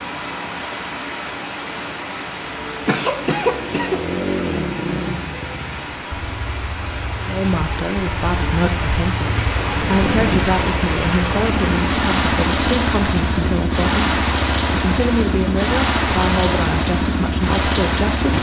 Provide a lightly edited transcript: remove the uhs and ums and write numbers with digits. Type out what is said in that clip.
Oh my days, that is most intensive. I have heard his rap recently and his relatively passive but distinct confidence until I thought, if you consider me to be a murderer, then I'll hold that I am just as much an officer of justice